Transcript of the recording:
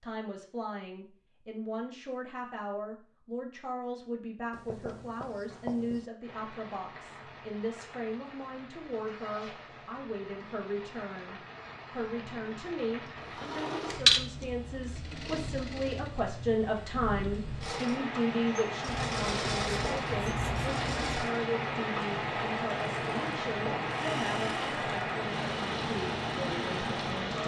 Time was flying. In one short half-hour, Lord Charles would be back with her flowers and news of the opera box. In this frame of mind toward her, I waited her return. Her return to me, under these circumstances, was simply a question of time. The new duty which she had once undertaken was a comparative duty, and her estimation, no matter